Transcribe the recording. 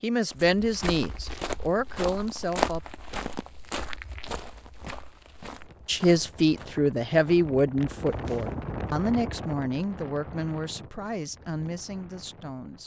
He must bend his knees, or curl himself up, his feet through the heavy wooden footboard. On the next morning the workmen were surprised on missing the stones.